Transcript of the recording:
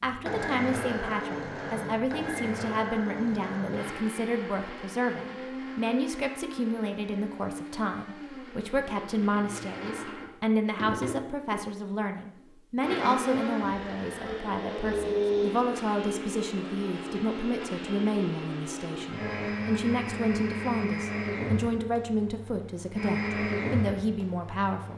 After the time of St. Patrick, as everything seems to have been written down that was considered worth preserving, manuscripts accumulated in the course of time, which were kept in monasteries and in the houses of professors of learning, many also in the libraries of private persons. The volatile disposition of the youth did not permit her to remain long in this station, and she next went into Flanders and joined a regiment of foot as a cadet, even though he be more powerful.